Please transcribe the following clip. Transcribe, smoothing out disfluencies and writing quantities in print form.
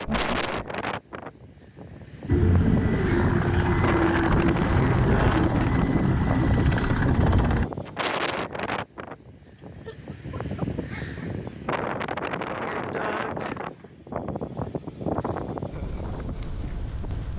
(no speech)